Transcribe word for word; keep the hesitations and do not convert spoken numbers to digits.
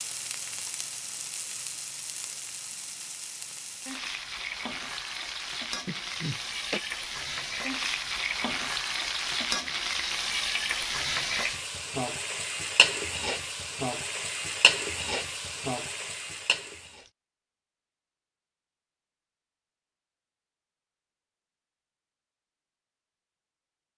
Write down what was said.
(no speech)